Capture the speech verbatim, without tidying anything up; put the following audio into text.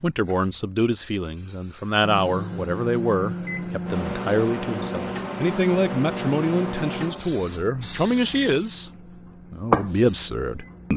Winterbourne subdued his feelings, and from that hour, whatever they were, kept them entirely to himself. Anything like matrimonial intentions towards her, charming as she is, well, would be absurd.